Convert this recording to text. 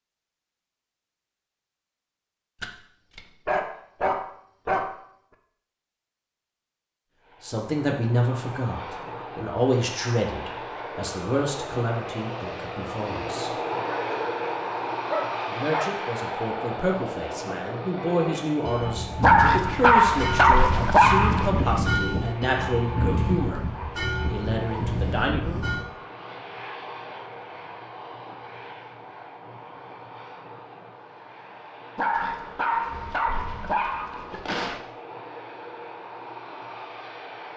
Something that we never forgot and always dreaded as the worst calamity that could befall us. The merchant was a portly, purple-faced man who bore his new honours with a curious mixture of assumed pomposity and natural good humour. He led her into the dining room,